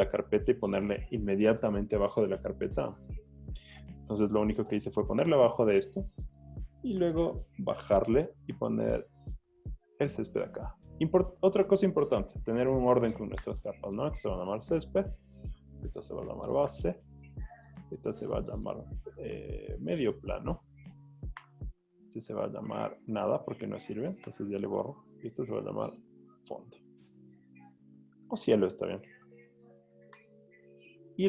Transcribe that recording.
la carpeta y ponerle inmediatamente abajo de la carpeta. Entonces lo único que hice fue ponerle abajo de esto y luego bajarle y poner el césped acá. Otra cosa importante, tener un orden con nuestras capas, ¿no? Esto se va a llamar césped, esto se va a llamar base, esto se va a llamar medio plano, este se va a llamar nada porque no sirve, entonces ya le borro, y esto se va a llamar fondo. O cielo está bien.